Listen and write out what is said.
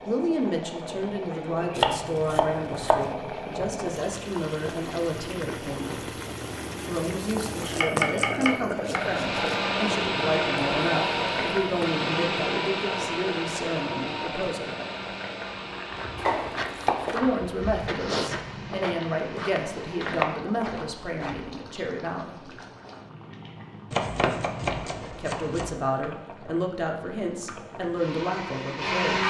Lillian Mitchell turned into the dry goods store on Randall Street, just as Esther Miller and Ella Taylor came in. Rome was used to she had met us come company and should have liked them well enough if we'd only admit that ridiculous yearly ceremony of proposal. The Warrens were Methodists, and Anne rightly guessed that he had gone to the Methodist prayer meeting at Cherry Valley. Kept her wits about her, and looked out for hints, and learned to laugh over her prayers.